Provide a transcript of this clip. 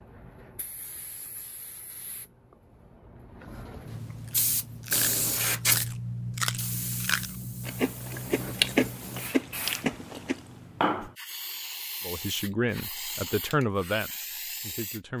His chagrin at the turn of events and his determination